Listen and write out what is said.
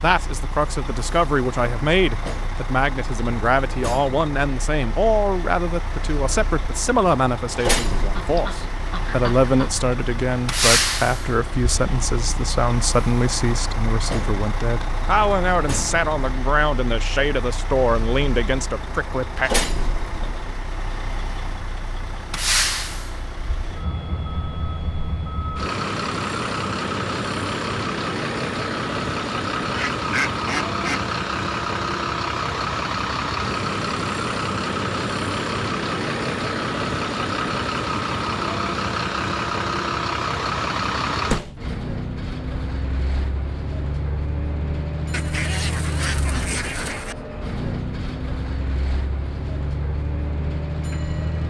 That is the crux of the discovery which I have made, that magnetism and gravity are one and the same, or rather that the two are separate but similar manifestations of one force. At 11 it started again, but after a few sentences the sound suddenly ceased and the receiver went dead. I went out and sat on the ground in the shade of the store and leaned against a prickly pear.